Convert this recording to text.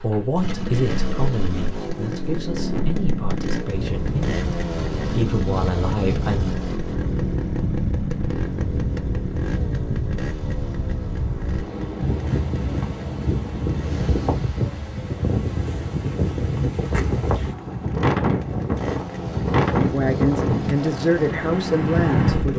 Or what is harmony that gives us any participation in it, even while alive? Wagons and deserted house and lands for the